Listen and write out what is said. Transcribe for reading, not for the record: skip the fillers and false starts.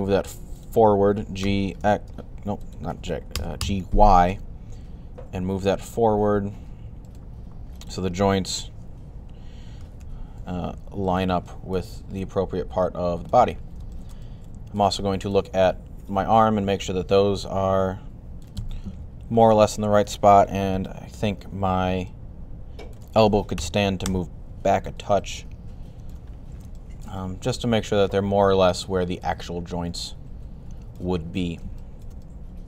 move that forward, GY, and move that forward so the joints line up with the appropriate part of the body. I'm also going to look at my arm and make sure that those are more or less in the right spot, and I think my elbow could stand to move back a touch, just to make sure that they're more or less where the actual joints would be.